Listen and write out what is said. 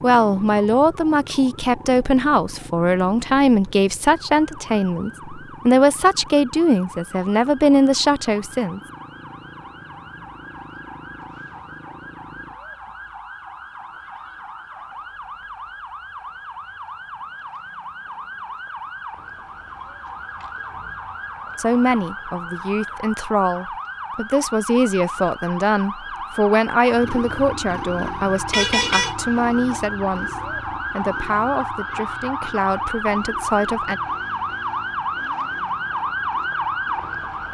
Well, my lord the Marquis kept open house for a long time and gave such entertainments, and there were such gay doings as have never been in the chateau since. So many of the youth in thrall. But this was easier thought than done, for when I opened the courtyard door, I was taken up to my knees at once, and the power of the drifting cloud prevented sight of anything.